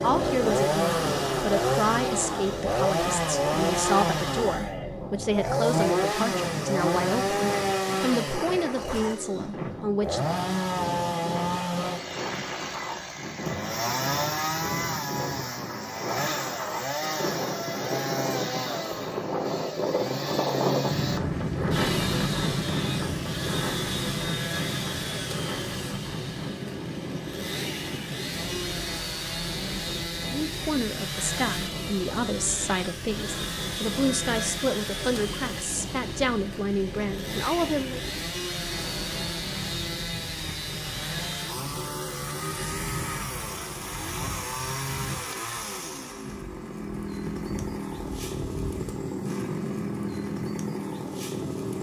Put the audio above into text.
All here was again, but a cry escaped the colonists when they saw that the door, which they had closed on their departure, was now wide open. From the point of the peninsula on which corner of the sky and the other side of things, for the blue sky split with a thunder crack, spat down a blinding brand, and all of them